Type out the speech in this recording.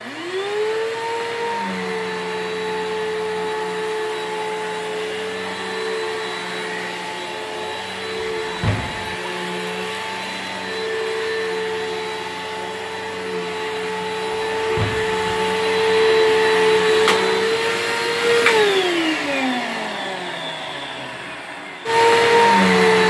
(no speech)